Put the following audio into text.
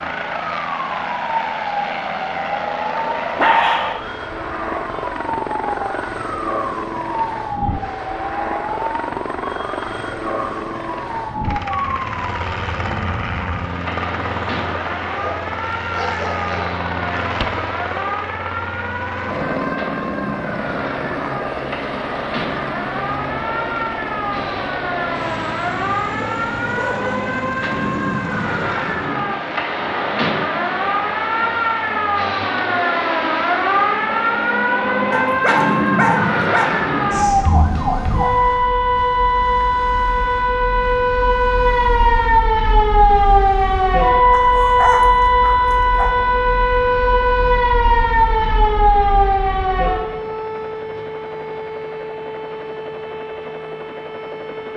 (no speech)